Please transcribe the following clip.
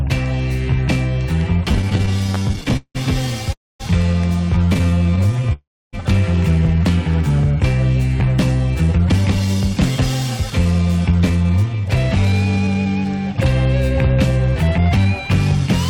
(no speech)